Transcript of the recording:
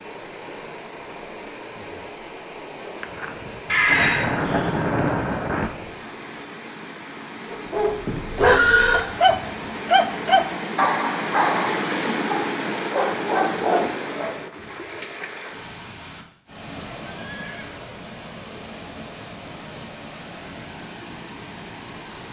(no speech)